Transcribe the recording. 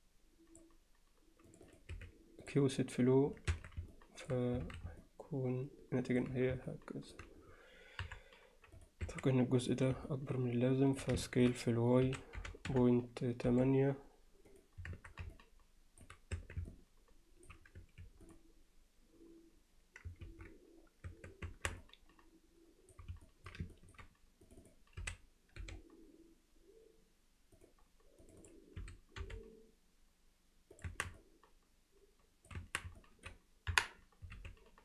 كيو ست فلو، فيكون النتيجة هي هكذا. أعتقد إن الجزء ده أكبر من اللازم، فسكيل في الواي 0.8